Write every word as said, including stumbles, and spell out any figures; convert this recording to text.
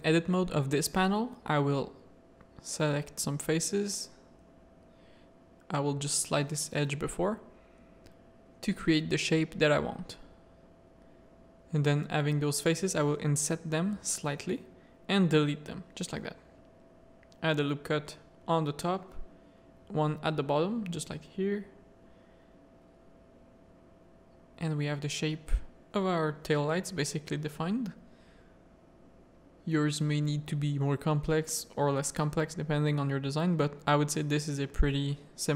Edit mode of this panel, I will select some faces. I will just slide this edge before to create the shape that I want. And then having those faces, I will inset them slightly and delete them, just like that. Add a loop cut on the top, one at the bottom, just like here. And we have the shape of our taillights basically defined. Yours may need to be more complex or less complex depending on your design, but I would say this is a pretty simple